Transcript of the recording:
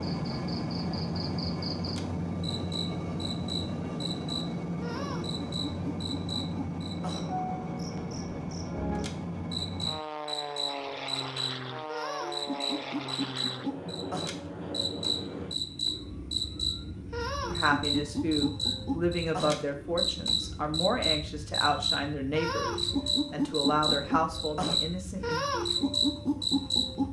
Happiness who, living above their fortunes, are more anxious to outshine their neighbors and to allow their household to be innocent and peaceful.